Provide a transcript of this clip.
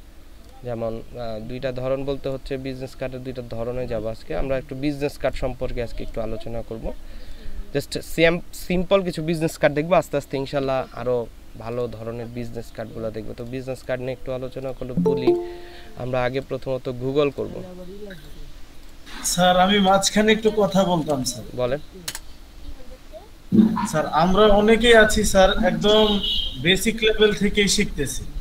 যেমন দুইটা ধরন বলতে হচ্ছে বিজনেস কার্ডের দুইটা ধরনে যাব আজকে আমরা একটু বিজনেস কার্ড সম্পর্কে আজকে একটু আলোচনা করব জাস্ট সিম্পল কিছু বিজনেস কার্ড দেখব আস্তে আস্তে ইনশাআল্লাহ আরো ভালো ধরনের বিজনেস কার্ডগুলো দেখব তো বিজনেস কার্ড নিয়ে একটু আলোচনা করলে বলি আমরা আগে প্রথমত গুগল করব স্যার আমি মাঝখানে একটু কথা বলতাম স্যার বলেন স্যার আমরা অনেকেই আছি স্যার একদম বেসিক লেভেল থেকেই শিখতেছি